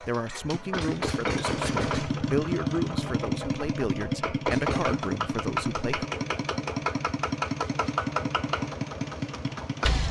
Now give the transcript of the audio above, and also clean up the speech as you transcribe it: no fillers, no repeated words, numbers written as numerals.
There are smoking rooms for those who smoke, billiard rooms for those who play billiards, and a card room for those who play cards.